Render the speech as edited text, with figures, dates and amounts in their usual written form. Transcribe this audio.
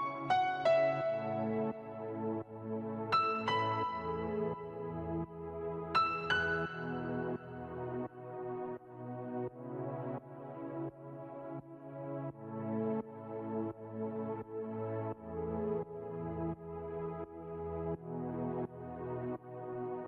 (no speech)